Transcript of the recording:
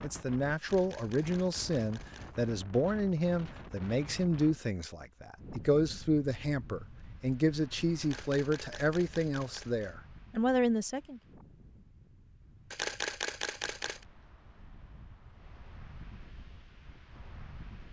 It's the natural, original sin that is born in him that makes him do things like that. It goes through the hamper and gives a cheesy flavor to everything else there. And whether in the second.